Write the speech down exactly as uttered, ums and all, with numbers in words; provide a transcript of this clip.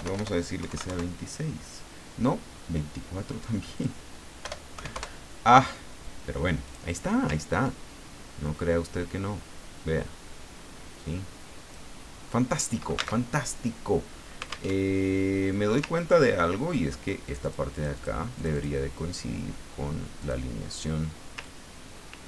Vamos a decirle que sea veintiséis. No, veinticuatro también. Ah, pero bueno, ahí está, ahí está. No crea usted que no. Vea. ¿Sí? Fantástico, fantástico. Eh, me doy cuenta de algo, y es que esta parte de acá debería de coincidir con la alineación